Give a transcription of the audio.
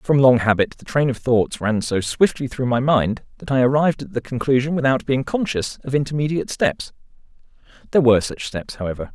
From long habit, the train of thoughts ran so swiftly through my mind that I arrived at the conclusion without being conscious of intermediate steps. There were such steps, however.